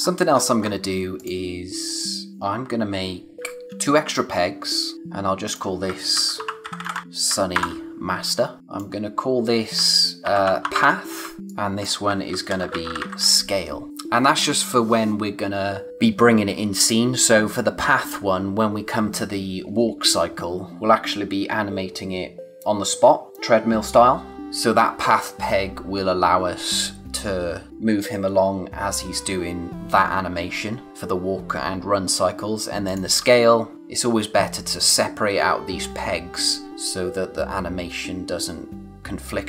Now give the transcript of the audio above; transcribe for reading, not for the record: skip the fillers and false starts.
Something else I'm going to do is I'm going to make 2 extra pegs, and I'll just call this Sunny Master. I'm going to call this Path, and this one is going to be Scale. And that's just for when we're going to be bringing it in scene. So for the Path one, when we come to the walk cycle, we'll actually be animating it on the spot, treadmill style. So that Path peg will allow us to move him along as he's doing that animation for the walk and run cycles. And then the Scale, it's always better to separate out these pegs so that the animation doesn't conflict